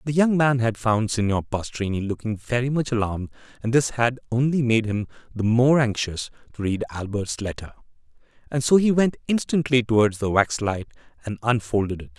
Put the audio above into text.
The young man had found Signor Pastrini looking very much alarmed, and this had only made him the more anxious to read Albert's letter. And so he went instantly towards the wax light and unfolded it.